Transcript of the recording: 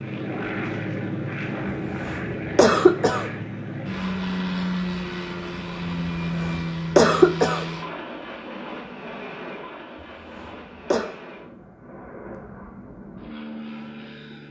(no speech)